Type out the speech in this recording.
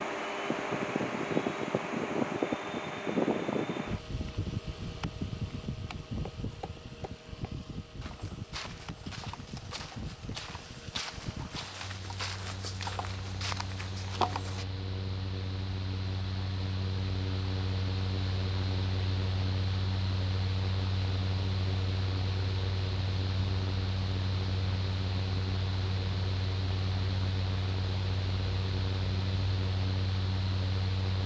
(no speech)